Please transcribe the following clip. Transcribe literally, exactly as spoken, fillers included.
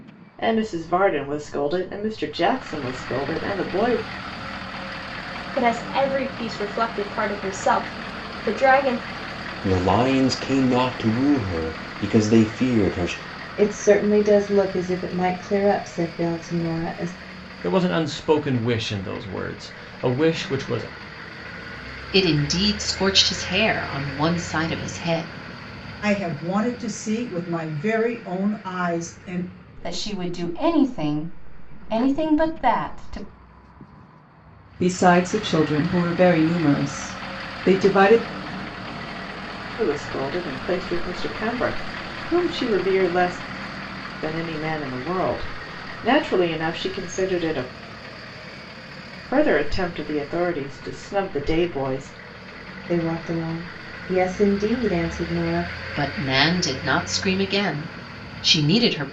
And Missus Varden was scolded, and Mister Jackson was scolded, and the boy... But as every piece reflected part of herself, the dragon... The lions came not to woo her, because they feared her... It certainly does look as if it might clear up, said Bill to Nora, as... There was an unspoken wish in those words, a wish which was... It indeed scorched his hair on one side of his head. I have wanted to see with my very own eyes, and... That she would do anything, anything but that, to... Besides the children, who were very numerous, they divided... Who was scolded and placed with Mister Pembroke, whom she revered less than any man in the world. Naturally enough, she considered it a further attempt of the authorities to snub the day boys. They walked along. Yes, indeed, answered Nora. But Nan did not scream again. She needed her